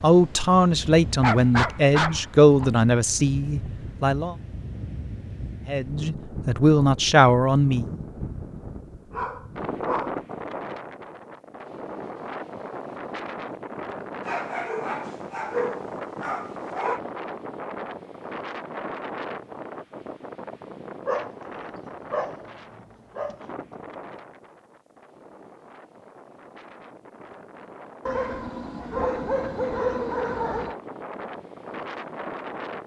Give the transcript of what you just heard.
Oh, tarnished late on the windlit edge, gold that I never see, lie long, hedge that will not shower on me.